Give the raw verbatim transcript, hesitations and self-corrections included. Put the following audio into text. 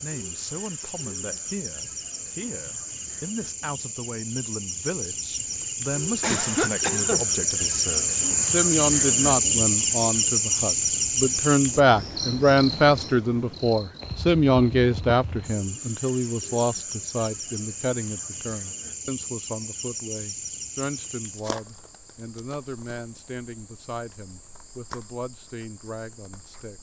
Names so uncommon that here, here, in this out-of-the-way Midland village, there must be some connection with the object of his search. Simeon did not run on to the hut, but turned back and ran faster than before. Simeon gazed after him until he was lost to sight in the cutting of the turn. Prince was on the footway, drenched in blood, and another man standing beside him with a blood-stained rag on a stick.